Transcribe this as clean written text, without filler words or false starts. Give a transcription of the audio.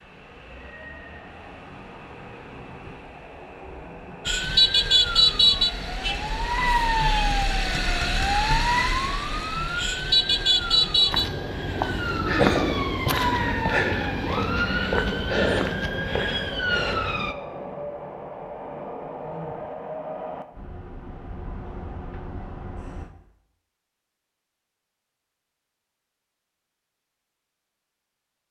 (no speech)